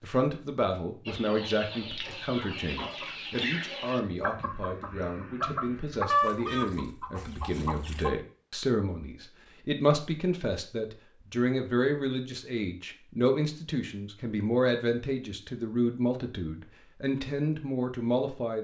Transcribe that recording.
The front of the battle was now exactly counterchanged, that each army occupied the ground which had been possessed by the enemy at the beginning of the day. Ceremonies. It must be confessed that, during a very religious age, no institutions can be more advantageous to the rude multitude, and tend more to mollify